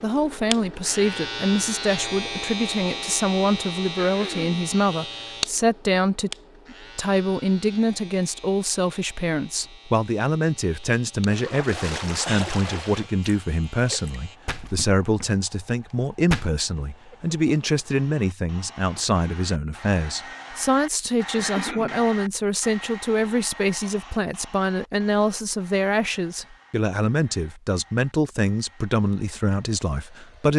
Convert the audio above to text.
The whole family perceived it, and Mrs. Dashwood, attributing it to some want of liberality in his mother, sat down to table indignant against all selfish parents. While the alimentive tends to measure everything from the standpoint of what it can do for him personally, the cerebral tends to think more impersonally and to be interested in many things outside of his own affairs. Science teaches us what elements are essential to every species of plants by an analysis of their ashes. The alimentive does mental things predominantly throughout his life, but